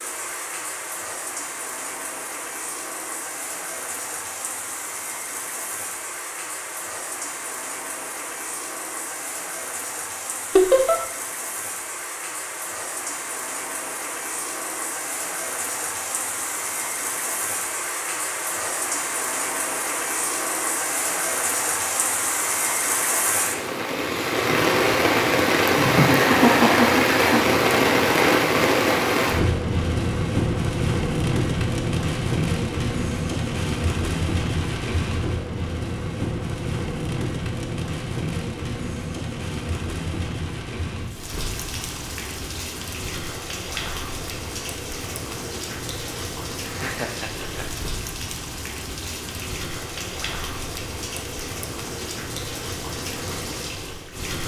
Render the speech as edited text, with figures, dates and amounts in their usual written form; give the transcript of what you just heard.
(no speech)